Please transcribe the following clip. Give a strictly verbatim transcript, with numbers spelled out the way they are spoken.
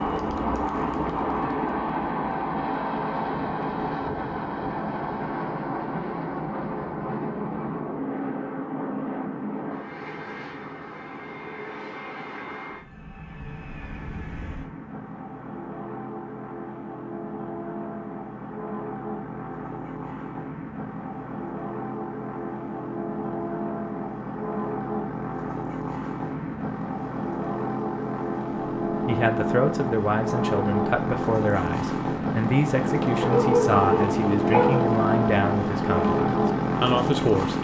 He had the throats of their wives and children cut before their eyes, and these executions he saw as he was drinking and lying down with his concubines. And off his horse